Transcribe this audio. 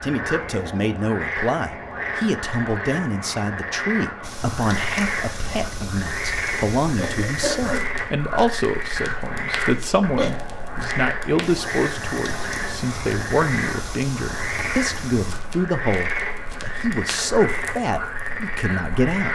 Timmy Tiptoes made no reply. He had tumbled down inside the tree, upon half a peck of nuts belonging to himself. "And also," said Holmes, "that someone is not ill-disposed towards you, since they warn you of danger." Hissed Goody through the hole, but he was so fat he could not get out.